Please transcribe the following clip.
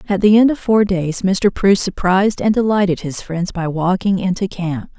At the end of 4 days, Mr. Prue surprised and delighted his friends by walking into camp.